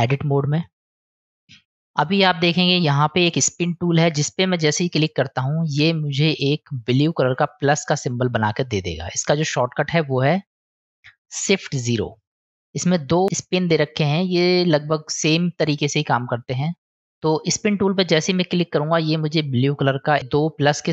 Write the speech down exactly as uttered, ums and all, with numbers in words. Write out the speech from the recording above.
Edit mode में। अभी आप देखेंगे यहाँ पे एक स्पिन टूल है, जिस पे मैं जैसे ही क्लिक करता हूँ ये मुझे एक ब्लू कलर का प्लस का सिंबल बना कर दे देगा। इसका जो शॉर्टकट है वो है शिफ्ट जीरो। इसमें दो स्पिन दे रखे हैं, ये लगभग सेम तरीके से ही काम करते हैं। तो स्पिन टूल पे जैसे ही मैं क्लिक करूंगा ये मुझे ब्लू कलर का दो प्लस के